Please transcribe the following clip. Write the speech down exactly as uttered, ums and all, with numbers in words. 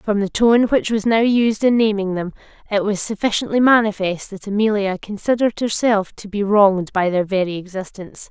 From the tone which was now used in naming them, it was sufficiently manifest that Amelia considered herself to be wronged by their very existence.